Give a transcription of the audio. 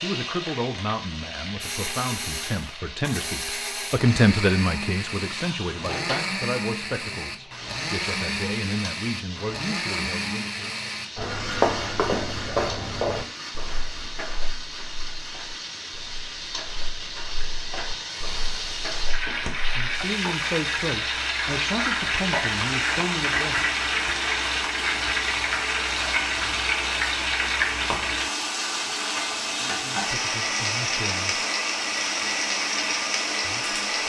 He was a crippled old mountain man with a profound contempt for tenderfeet, a contempt that in my case was accentuated by the fact that I wore spectacles, which at that day and in that region were usually held to indicate. Seeing him so close, I shouted to Ponton who was standing abreast.